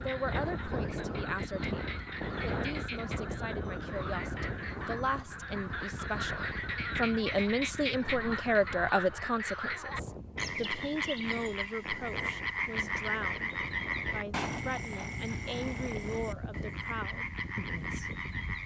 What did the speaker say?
There were other points to be ascertained, but these most excited my curiosity, the last and especial, from the immensely important character of its consequences. The plaintive moan of reproach was drowned by the threatening and angry roar of the crowd.